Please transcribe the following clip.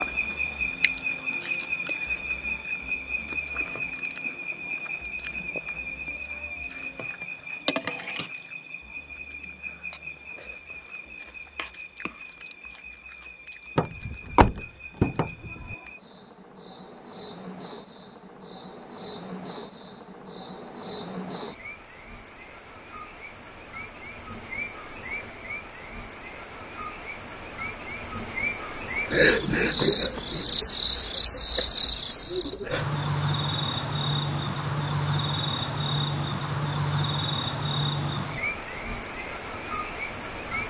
(no speech)